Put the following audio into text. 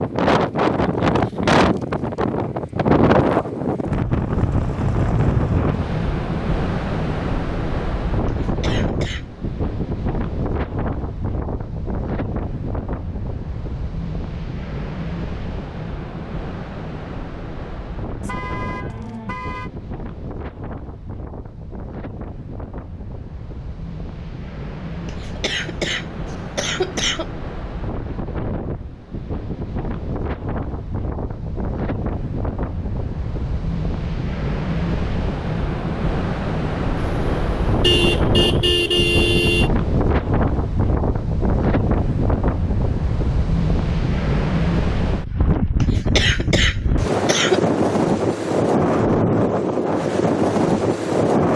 (no speech)